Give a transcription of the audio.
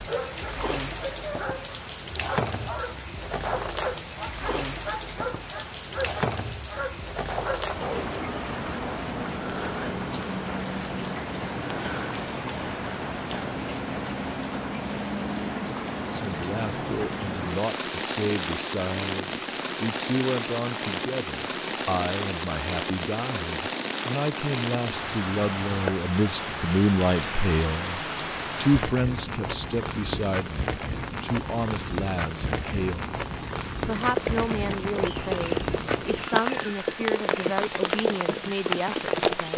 Save the side, we two went on together, I and my happy guide. When I came last to Ludlow amidst the moonlight pale, 2 friends kept step beside me, 2 honest lads in hail. Perhaps no man really prayed, if some in a spirit of devout obedience made the effort to pray.